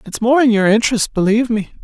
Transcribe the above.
It's more in your interest, believe me.